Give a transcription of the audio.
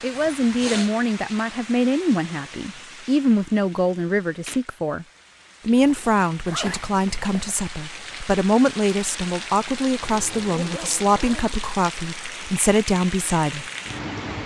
It was indeed a morning that might have made anyone happy, even with no Golden River to seek for. Mian frowned when she declined to come to supper, but a moment later stumbled awkwardly across the room with a slopping cup of coffee and set it down beside her.